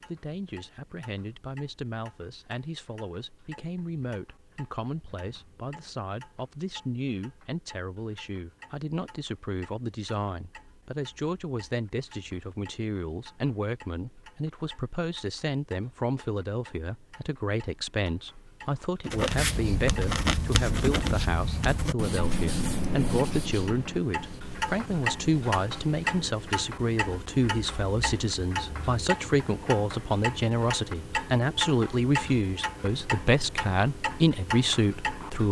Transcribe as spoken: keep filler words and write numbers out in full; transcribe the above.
The dangers apprehended by Mister Malthus and his followers became remote and commonplace by the side of this new and terrible issue. I did not disapprove of the design, but as Georgia was then destitute of materials and workmen, and it was proposed to send them from Philadelphia at a great expense, I thought it would have been better to have built the house at Philadelphia and brought the children to it. Franklin was too wise to make himself disagreeable to his fellow citizens by such frequent calls upon their generosity, and absolutely refused those the best card in every suit.